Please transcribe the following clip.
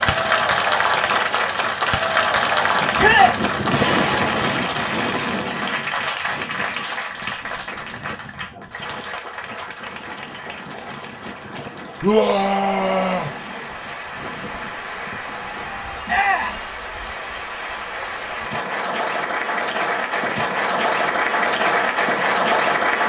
(no speech)